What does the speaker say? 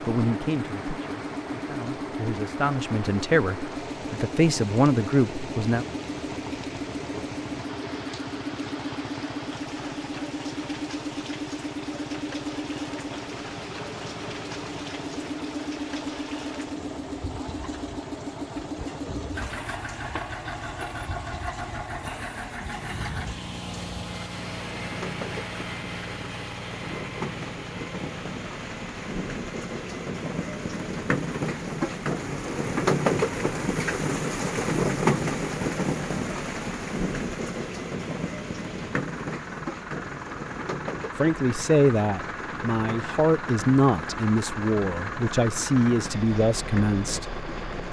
But when he came to the picture, he found, to his astonishment and terror, that the face of one of the group was now... frankly say that my heart is not in this war, which I see is to be thus commenced.